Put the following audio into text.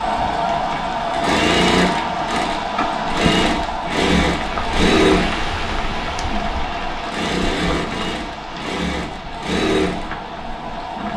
(no speech)